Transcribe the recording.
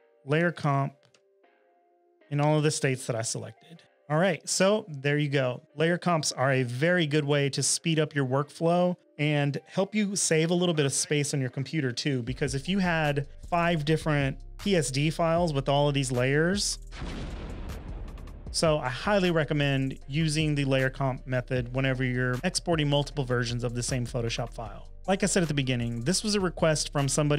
layer comp in all of the states that I selected. All right, so there you go. Layer comps are a very good way to speed up your workflow and help you save a little bit of space on your computer too, because if you had 5 different PSD files with all of these layers, so I highly recommend using the layer comp method whenever you're exporting multiple versions of the same Photoshop file. Like I said at the beginning, this was a request from somebody